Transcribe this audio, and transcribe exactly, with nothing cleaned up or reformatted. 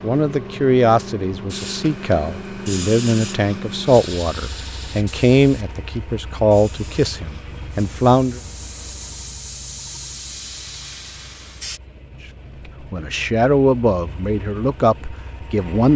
One of the curiosities was a sea cow who lived in a tank of salt water, and came at the keeper's call to kiss him, and floundered. When a shadow above made her look up, give one